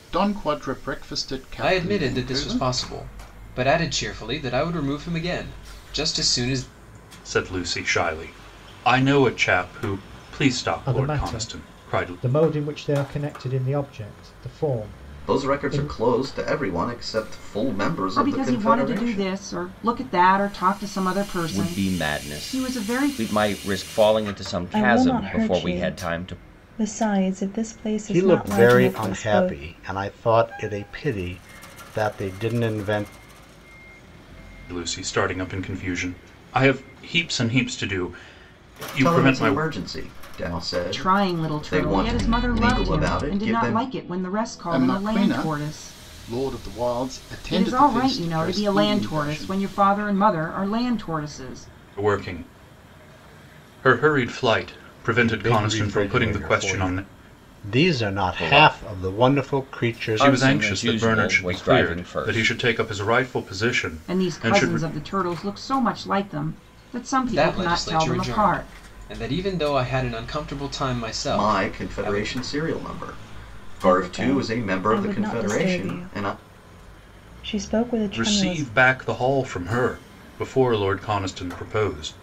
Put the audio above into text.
Don Quadra breakfasted carefully. I admitted that this was possible, but added cheerfully that I would remove him again, just as soon as... said Lucy shyly. I know a chap who... Please stop, Lord Coniston, cried... The mode in which they are connected in the object, the form. Those records are closed to everyone except full members of the Confederation. Or because he wanted to do this, or look at that, or talk to some other person. Would be madness. He was a very... We might risk falling into some chasm before we had time to... Besides, if this place is not large enough... He looked very unhappy, and I thought it a pity that they didn't invent... Lucy, starting up in confusion. I have heaps and heaps to do. You prevent my... It's an emergency, Dal said. Trying little Turtle, yet his mother loved him and did not like it when the rest called him a land tortoise. Lord of the Wilds, attended the feast. It is all right, you know, to be a land tortoise when your father and mother are land tortoises. Working. Her hurried flight prevented Coniston from putting the question on... These are not half of the wonderful creatures... She was anxious that Bernard should be cleared, that he should take up his rightful position... And these cousins of the turtles look so much like them that some people cannot tell them apart. And that even though I had an uncomfortable time myself... My Confederation serial number. Garv, too, is a member of the Confederation, and I... She spoke with a tremulous... Receive back the hall from her, before Lord Coniston proposed.